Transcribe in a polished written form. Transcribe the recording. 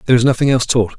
There is nothing else taught.